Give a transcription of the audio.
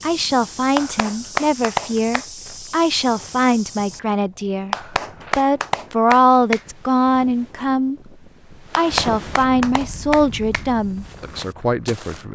I shall find him, never fear, I shall find my grenadier. But for all that's gone and come, I shall find my soldier dumb. Books are quite different from